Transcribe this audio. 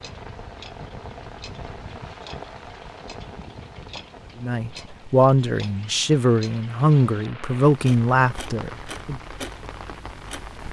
Night, wandering, shivering, hungry, provoking laughter.